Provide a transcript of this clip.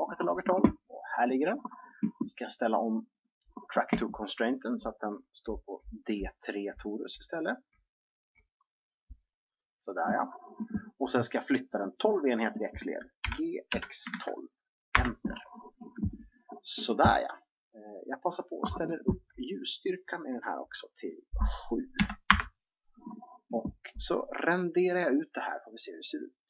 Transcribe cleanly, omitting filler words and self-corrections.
tillbaka till lager 12. Och här ligger den. Vi ska ställa om track to constrainten så att den står på D3 torus istället. Sådär ja. Och sen ska jag flytta den 12 enheter i X-led. GX12. Enter. Sådär ja. Jag passar på att ställa upp ljusstyrkan i den här också till 7. Och så renderar jag ut det här. Får vi se hur det ser ut.